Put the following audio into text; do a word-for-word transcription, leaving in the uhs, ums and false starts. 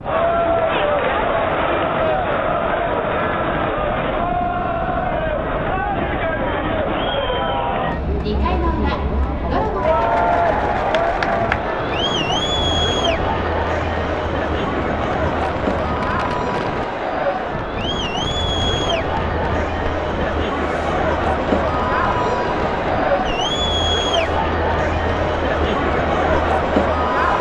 (no speech)